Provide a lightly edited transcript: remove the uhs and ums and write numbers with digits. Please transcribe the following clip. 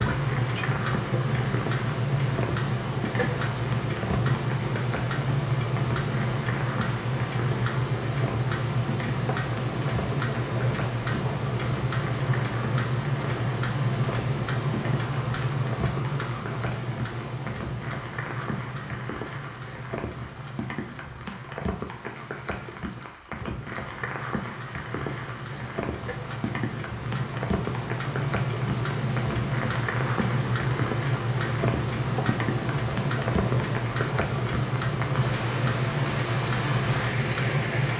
(no speech)